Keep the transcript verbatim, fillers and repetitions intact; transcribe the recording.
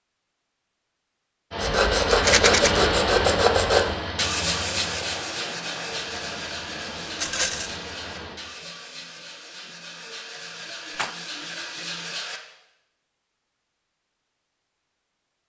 (no speech)